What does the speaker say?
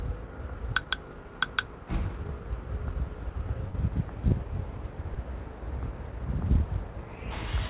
(no speech)